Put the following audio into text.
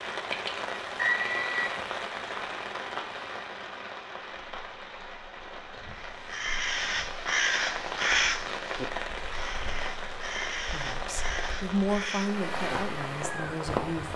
Perhaps with more finely cut outlines than those of youth.